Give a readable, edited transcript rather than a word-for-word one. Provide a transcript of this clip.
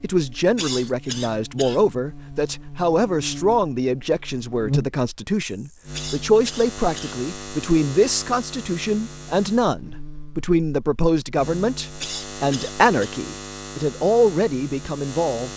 It was generally recognized, moreover, that however strong the objections were to the Constitution, the choice lay practically between this Constitution and none, between the proposed government and anarchy. It had already become involved